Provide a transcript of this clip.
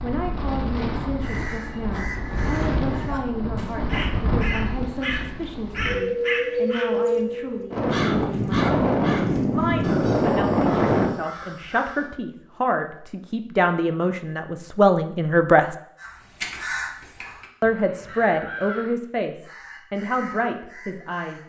When I called her eccentric just now, I was trying her heart because I had some suspicions of you, and now I am truly aggravating myself. Mine! Penelope checked herself and shut her teeth hard to keep down the emotion that was swelling in her breast. The color had spread over his face, and how bright his eyes